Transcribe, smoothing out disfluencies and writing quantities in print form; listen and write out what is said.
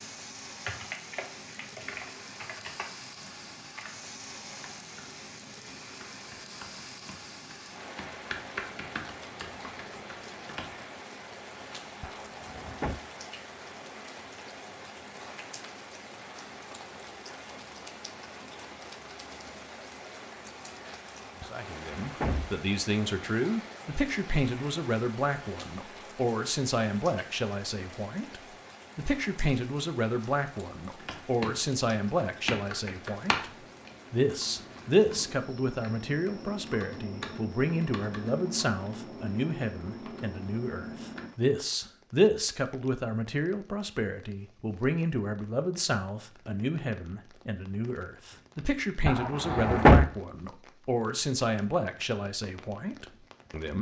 That these things are true? The picture painted was a rather black one. Or, since I am black, shall I say white? The picture painted was a rather black one. Or, since I am black, shall I say white? This, coupled with our material prosperity, will bring into our beloved South a new heaven and a new earth. This, coupled with our material prosperity, will bring into our beloved South a new heaven and a new earth. The picture painted was a rather black one. Or, since I am black, shall I say white?